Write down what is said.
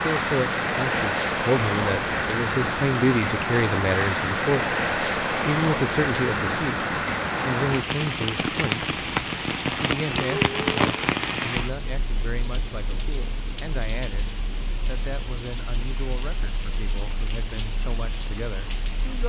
Philip's conscience told him that it was his plain duty to carry the matter into the courts, even with the certainty of defeat, and when he came to his point, he began to ask himself, and it not acted very much like a fool, and I added that that was an unusual record for people who had been so much together.